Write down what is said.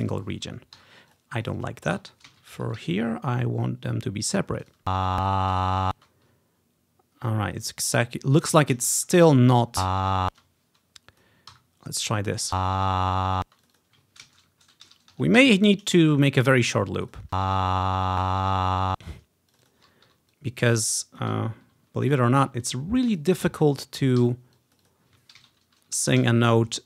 single region. I don't like that. For here, I want them to be separate. All right, it's exactly, looks like it's still not. Let's try this. We may need to make a very short loop. Because, believe it or not, it's really difficult to sing a note